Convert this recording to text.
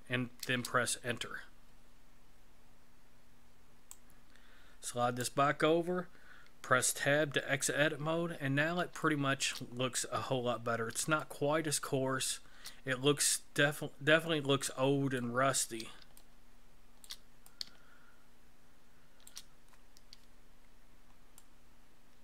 and then press enter. Slide this back over, press tab to exit edit mode, and now it pretty much looks a whole lot better. It's not quite as coarse. It looks definitely looks old and rusty.